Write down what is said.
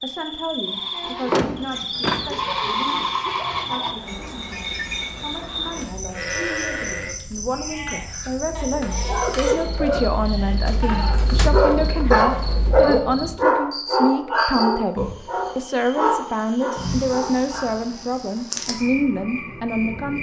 I shan't tell you, because it's not expected to leave without you thinking how much money I lost 3 years ago in one winter by rats alone. There's no prettier ornament, I think, a shop window can have than an honest-looking, sleek tongue table. The servants abounded, and there was no servant problem, as in England and on the Continent.